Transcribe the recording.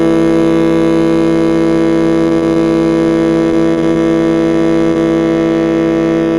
(no speech)